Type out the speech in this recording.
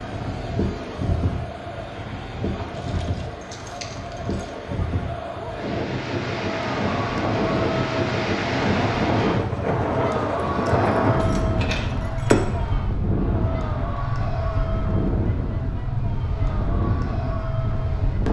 (no speech)